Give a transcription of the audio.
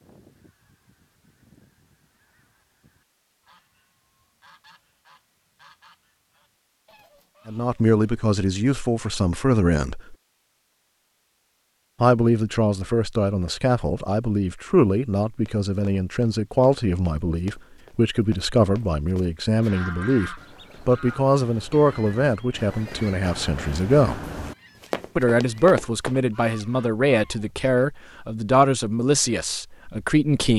and not merely because it is useful for some further end. I believe that Charles I died on the scaffold. I believe truly, not because of any intrinsic quality of my belief, which could be discovered by merely examining the belief, but because of an historical event which happened 2.5 centuries ago. Jupiter at his birth was committed by his mother Rhea to the care of the daughters of Milesius, a Cretan king.